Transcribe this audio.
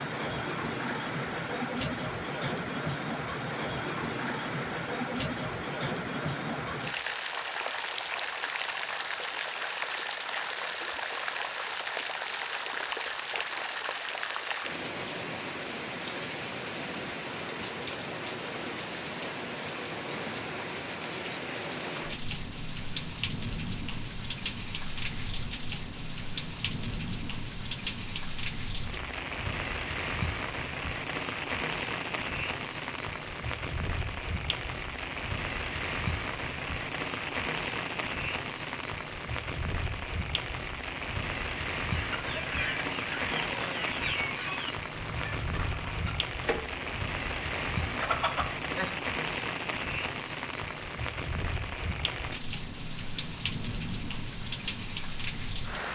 (no speech)